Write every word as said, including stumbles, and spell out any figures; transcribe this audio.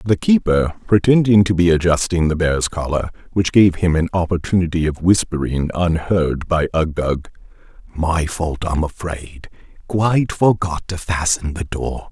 The keeper, pretending to be adjusting the bear's collar, which gave him an opportunity of whispering unheard by Uggug, "My fault, I'm afraid. Quite forgot to fasten the door.